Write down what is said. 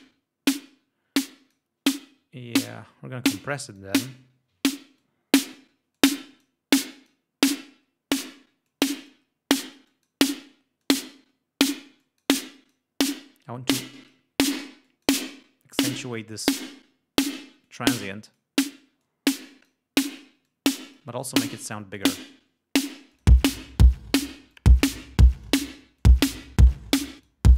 Yeah, we're gonna compress it then. I want to accentuate this transient, but also make it sound bigger.